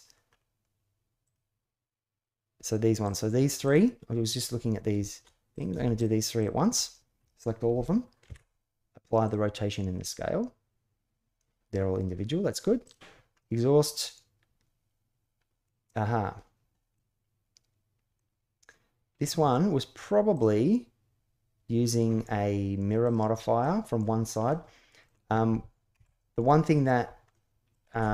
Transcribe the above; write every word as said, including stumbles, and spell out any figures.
So these ones, so these three, I was just looking at these things. I'm going to do these three at once. Select all of them. Apply the rotation in the scale. They're all individual, that's good. Exhaust. Aha. This one was probably using a mirror modifier from one side. Um, the one thing that